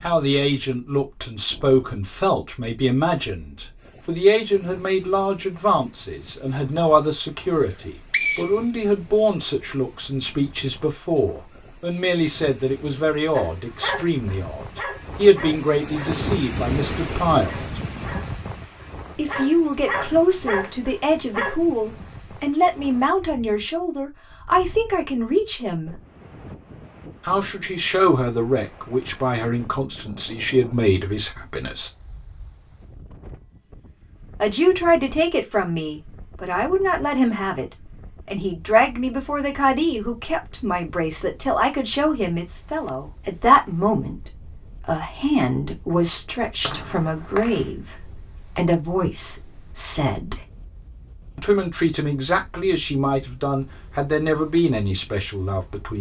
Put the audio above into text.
How the agent looked and spoke and felt may be imagined, for the agent had made large advances and had no other security. Burundi had borne such looks and speeches before, and merely said that it was very odd, extremely odd. He had been greatly deceived by Mr. Pilot. If you will get closer to the edge of the pool and let me mount on your shoulder, I think I can reach him. How should she show her the wreck which by her inconstancy she had made of his happiness? A Jew tried to take it from me, but I would not let him have it, and he dragged me before the Cadi, who kept my bracelet till I could show him its fellow. At that moment, a hand was stretched from a grave, and a voice said, "Women treat him exactly as she might have done had there never been any special love between